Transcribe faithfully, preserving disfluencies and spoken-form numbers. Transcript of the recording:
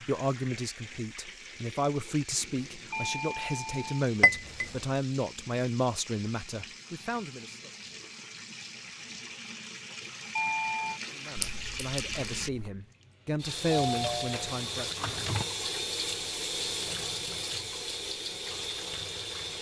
Your argument is complete, and if I were free to speak, I should not hesitate a moment, but I am not my own master in the matter. We found him in a state manner than I had ever seen him. It began to fail me when the time for action.